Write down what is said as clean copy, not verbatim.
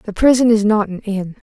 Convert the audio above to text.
The prison is not an inn.